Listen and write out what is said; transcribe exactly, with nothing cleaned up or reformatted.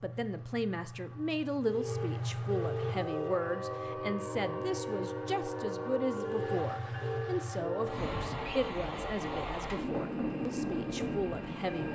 But then the playmaster made a little speech full of heavy words, and said this was just as good as before. And so, of course, it was as good as before. A speech full of heavy